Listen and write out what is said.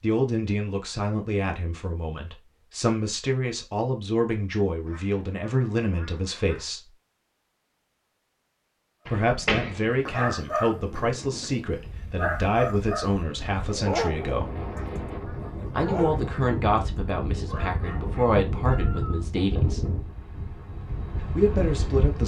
The old Indian looked silently at him for a moment, some mysterious, all-absorbing joy revealed in every lineament of his face. Perhaps that very chasm held the priceless secret that had died with its owners half a century ago. I knew all the current gossip about Mrs. Packard before I had parted with Miss Davies. We had better split up the